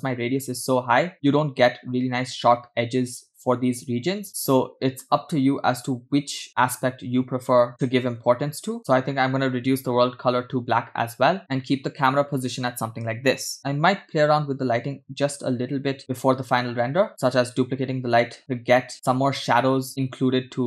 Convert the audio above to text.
my radius is so high, you don't get really nice sharp edges for these regions. So it's up to you as to which aspect you prefer to give importance to. So I think I'm going to reduce the world color to black as well and keep the camera position at something like this. I might play around with the lighting just a little bit before the final render, such as duplicating the light to get some more shadows included to